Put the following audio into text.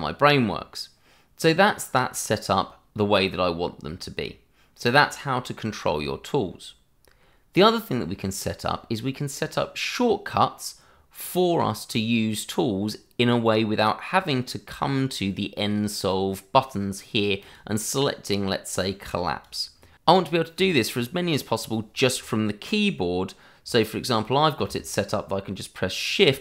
my brain works. So that's set up the way that I want them to be. So that's how to control your tools. The other thing that we can set up is we can set up shortcuts for us to use tools in a way without having to come to the NSolve buttons here and selecting, let's say, collapse. I want to be able to do this for as many as possible just from the keyboard. So for example, I've got it set up that I can just press Shift